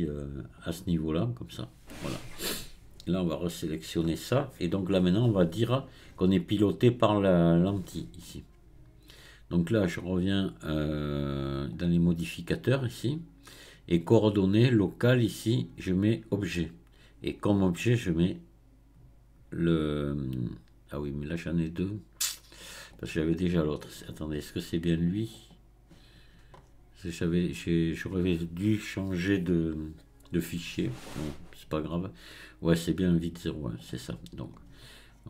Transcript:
à ce niveau-là, comme ça. Voilà. Et là, on va resélectionner ça. Et donc là, maintenant, on va dire qu'on est piloté par la lentille, ici. Donc là, je reviens dans les modificateurs, ici. Et coordonnées locales, ici, je mets objet. Et comme objet, je mets le... Ah oui, mais là, j'en ai deux. Parce que j'avais déjà l'autre. Attendez, est-ce que c'est bien lui? J'aurais dû changer de fichier. Bon, c'est pas grave. Ouais, c'est bien vide 01, c'est ça. Donc,